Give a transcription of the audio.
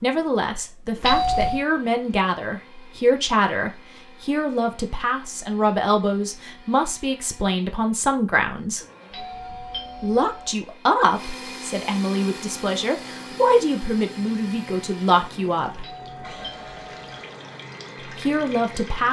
Nevertheless, the fact that here men gather, here chatter, here love to pass and rub elbows, must be explained upon some grounds. "Locked you up?" said Emily with displeasure. "Why do you permit Ludovico to lock you up?" "Here love to pass